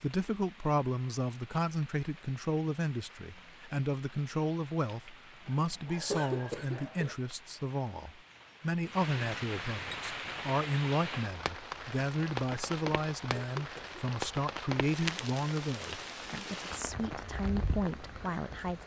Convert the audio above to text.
The difficult problems of the concentrated control of industry and of the control of wealth must be solved in the interests of all. Many other natural problems are in like manner gathered by civilized man from a stock created long ago. Its sweet tone point, while it hides